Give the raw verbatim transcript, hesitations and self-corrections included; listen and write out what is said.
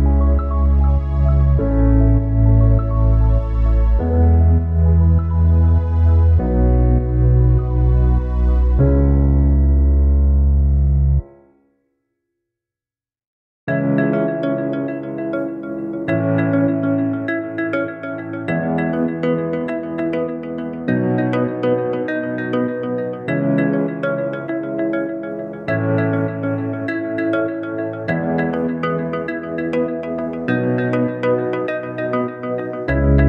(no speech)